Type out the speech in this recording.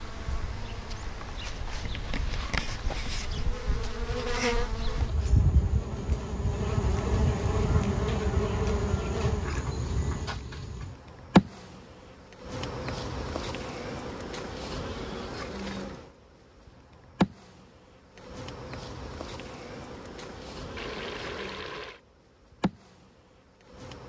(no speech)